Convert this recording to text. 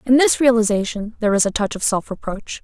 In this realization, there is a touch of self-reproach.